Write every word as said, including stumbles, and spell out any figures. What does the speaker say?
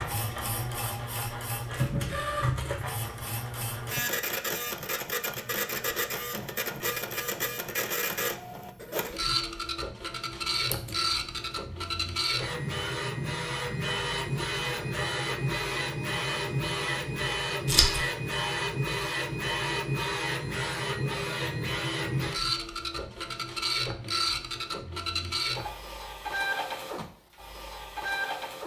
(no speech)